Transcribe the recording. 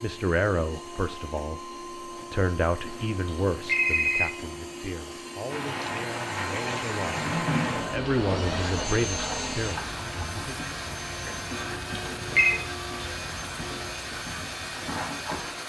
Mr. Arrow, first of all, turned out even worse than the captain had feared. All was near and no other loss. Everyone was in the bravest spirits.